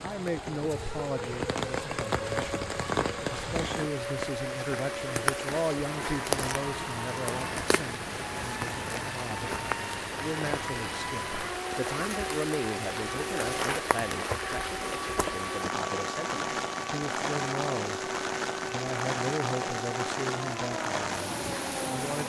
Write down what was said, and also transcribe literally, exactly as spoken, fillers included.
I make no apology for this preparation, especially as this is an introduction which all young people in those who never elected Senate will naturally skip. The time that remains has been taken out for the planning of practical execution of the popular sentiment. Truth Jim knows, and I had little hope of ever seeing him back again. I wanted